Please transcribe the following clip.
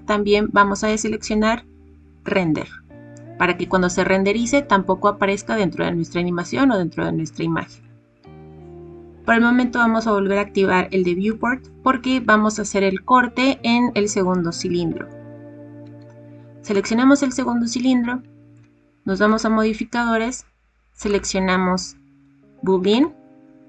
también vamos a deseleccionar Render, para que cuando se renderice tampoco aparezca dentro de nuestra animación o dentro de nuestra imagen. Por el momento vamos a volver a activar el de Viewport porque vamos a hacer el corte en el segundo cilindro. Seleccionamos el segundo cilindro, nos vamos a modificadores, seleccionamos Boolean